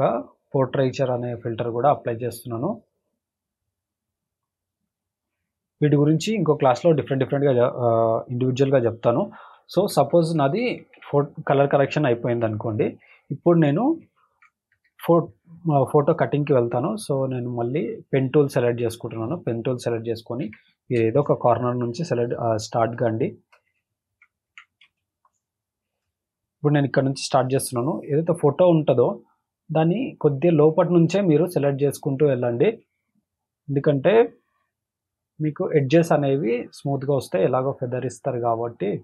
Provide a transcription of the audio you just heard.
పోర్ట్రైచర్ అనే ఫిల్టర్ కూడా అప్లై చేస్తున్నాను. వీటి గురించి ఇంకో క్లాస్లో డిఫరెంట్గా ఇండివిజువల్గా చెప్తాను. సో సపోజ్ నాది కలర్ కరెక్షన్ అయిపోయింది అనుకోండి. ఇప్పుడు నేను ఫోటో కటింగ్కి వెళ్తాను. సో నేను మళ్ళీ పెన్ టూల్ సెలెక్ట్ చేసుకుంటున్నాను. పెన్ టూల్ సెలెక్ట్ చేసుకొని ఏదో ఒక కార్నర్ నుంచి స్టార్ట్ కండి. ఇప్పుడు నేను ఇక్కడ నుంచి స్టార్ట్ చేస్తున్నాను. ఏదైతే ఫోటో ఉంటుందో దాన్ని కొద్దిగా లోపటి నుంచే మీరు సెలెక్ట్ చేసుకుంటూ వెళ్ళండి. ఎందుకంటే మీకు ఎడ్జెస్ అనేవి స్మూత్గా వస్తాయి, ఎలాగో ఫెదర్ ఇస్తారు కాబట్టి.